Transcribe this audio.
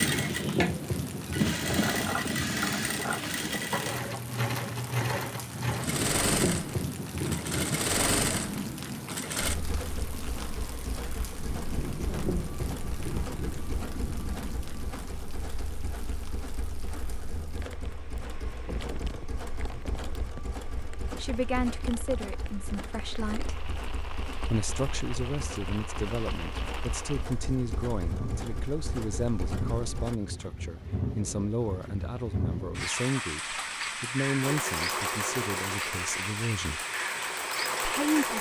She began to consider it in some fresh light. When a structure is arrested in its development, but still continues growing until it closely resembles a corresponding structure in some lower and adult member of the same group, it may in one sense be considered as a case of erosion. Painful